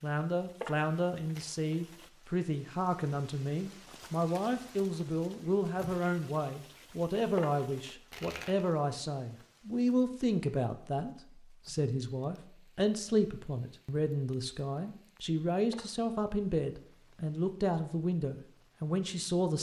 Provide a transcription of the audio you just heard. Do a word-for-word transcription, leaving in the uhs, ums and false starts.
Flounder, flounder in the sea, prithee hearken unto me. My wife Ilsebil will have her own way, whatever I wish, whatever I say. We will think about that, said his wife, and sleep upon it. Reddened the sky. She raised herself up in bed and looked out of the window, and when she saw the